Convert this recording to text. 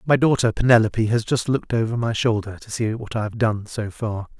My daughter Penelope has just looked over my shoulder to see what I have done so far.